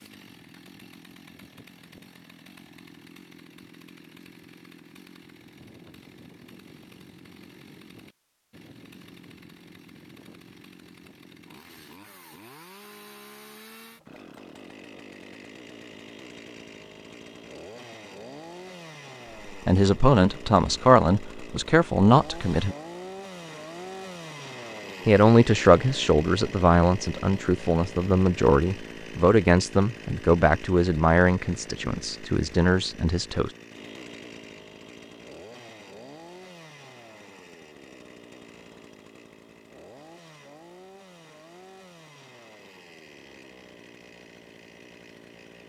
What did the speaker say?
And his opponent, Thomas Carlin, was careful not to commit him. He had only to shrug his shoulders at the violence and untruthfulness of the majority, vote against them, and go back to his admiring constituents, to his dinners and his toast.